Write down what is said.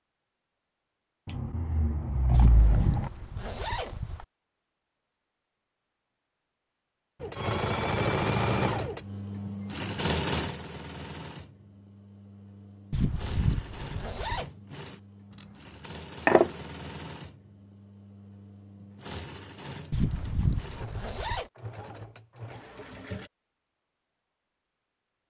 (no speech)